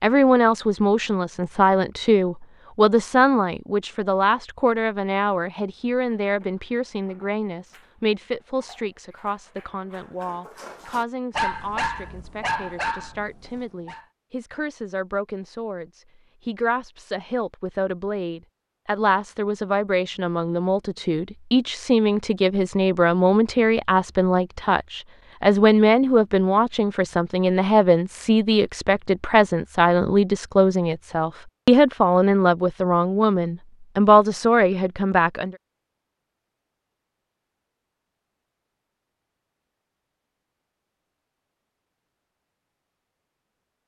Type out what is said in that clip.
Everyone else was motionless and silent too, while the sunlight, which for the last quarter of an hour had here and there been piercing the grayness, made fitful streaks across the convent wall, causing some awe-stricken spectators to start timidly. His curses are broken swords. He grasps a hilt without a blade. At last there was a vibration among the multitude, each seeming to give his neighbor a momentary aspen-like touch, as when men who have been watching for something in the heavens see the expected present silently disclosing itself. He had fallen in love with the wrong woman, and Baldassare had come back under